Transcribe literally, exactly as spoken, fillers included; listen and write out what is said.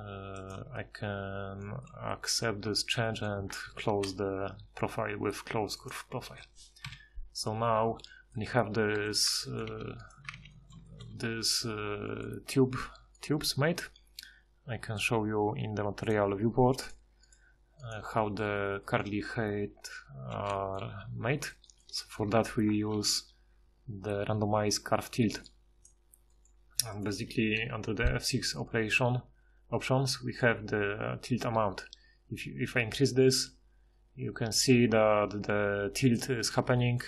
Uh, I can accept this change and close the profile with close curve profile. So now we have this uh, this uh, tube tubes made. I can show you in the material viewport uh, how the curly head are made. So for that we use the randomized curve tilt. And basically under the F six operation options we have the uh, tilt amount. If, you, if I increase this, you can see that the tilt is happening